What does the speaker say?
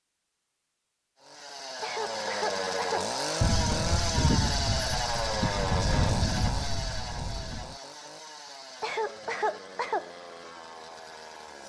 (no speech)